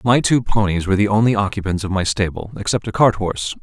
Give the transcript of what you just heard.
My 2 ponies were the only occupants of my stable, except a cart horse,